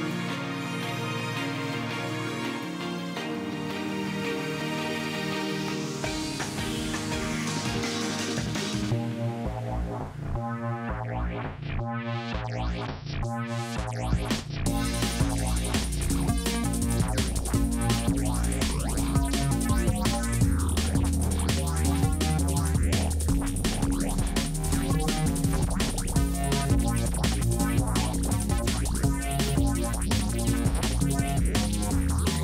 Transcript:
(no speech)